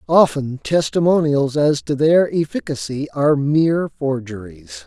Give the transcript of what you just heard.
Often, testimonials as to their efficacy are mere forgeries.